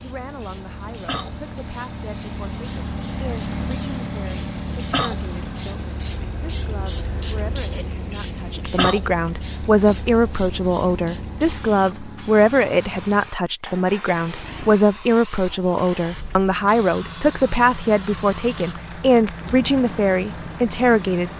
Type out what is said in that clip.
He ran along the high road, took the path dead before taken, and, reaching the ferry, interrogated the boatman. This glove, wherever it had not touched the muddy ground, was of irreproachable odour. Along the high road, took the path he had before taken, and, reaching the ferry, interrogated